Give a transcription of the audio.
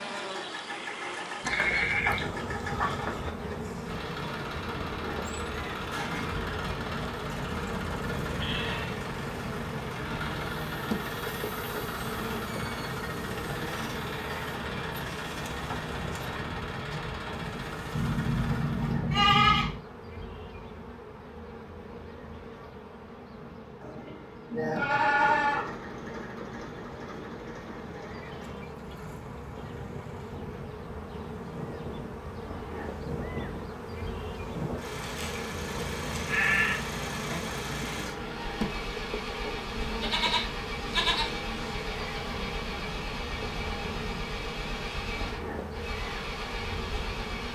(no speech)